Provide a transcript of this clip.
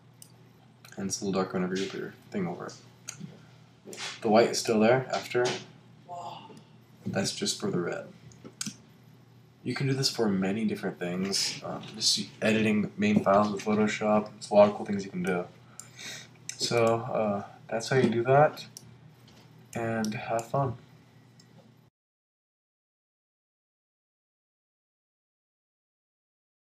And it's a little darker whenever you put your thing over it. The white is still there after. That's just for the red. You can do this for many different things. Just editing main files with Photoshop. There's a lot of cool things you can do. So that's how you do that. And have fun.